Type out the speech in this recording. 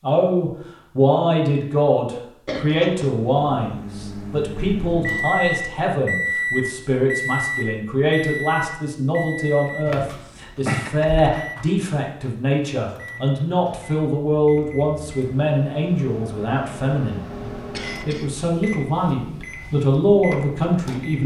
Oh, why did God, Creator wise, that peopled highest heaven with spirits masculine, create at last this novelty on earth, this fair defect of nature, and not fill the world at once with men and angels without feminine? It was so little valued that a law of the country even